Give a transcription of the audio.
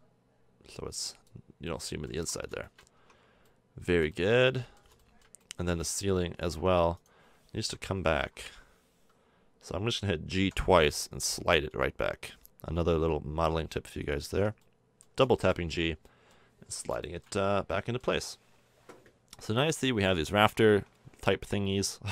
So it's, you don't see them in the inside there. Very good. And then the ceiling as well needs to come back. So I'm just going to hit G twice and slide it right back. Another little modeling tip for you guys there. Double tapping G and sliding it back into place. So now you see we have these rafter type thingies.